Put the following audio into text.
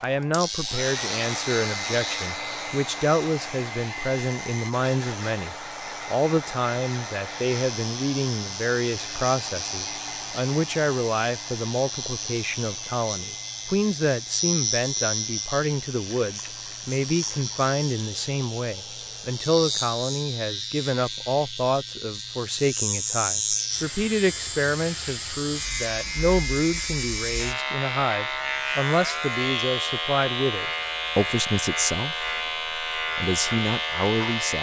I am now prepared to answer an objection which doubtless has been present in the minds of many, all the time that they have been reading the various processes on which I rely for the multiplication of colonies. Queens that seem bent on departing to the woods may be confined in the same way, until the colony has given up all thoughts of forsaking its hive. Repeated experiments have proved that no brood can be raised in a hive unless the bees are supplied with it. Selfishness itself? And does he not hourly